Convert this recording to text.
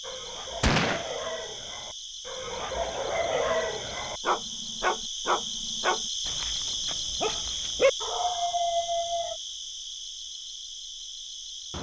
(no speech)